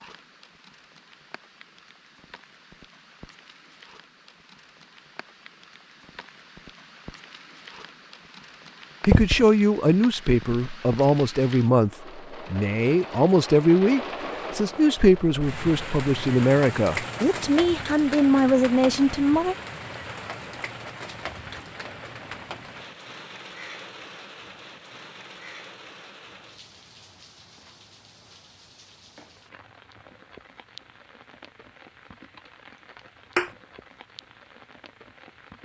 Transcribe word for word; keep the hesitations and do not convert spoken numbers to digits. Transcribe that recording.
He could show you a newspaper of almost every month, nay, almost every week, since newspapers were first published in America. Let me hand in my resignation tomorrow.